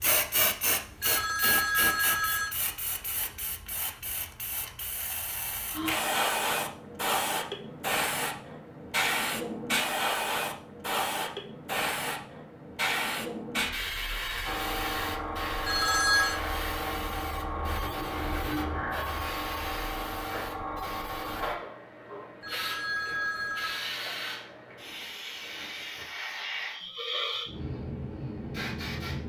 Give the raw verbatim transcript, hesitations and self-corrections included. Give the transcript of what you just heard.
(no speech)